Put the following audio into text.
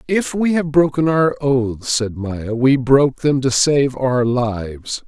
"If we have broken our oaths," said Maya, "we broke them to save our lives."